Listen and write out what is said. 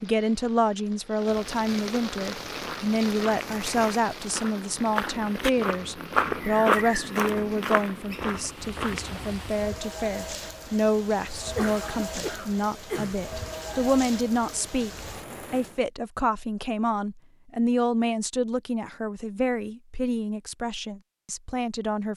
get into lodgings for a little time in the winter, and then we let ourselves out to some of the small-town theaters, but all the rest of the year we're going from feast to feast and from fair to fair. No rest nor comfort, not a bit." The woman did not speak. A fit of coughing came on, and the old man stood looking at her with a very pitying expression planted on her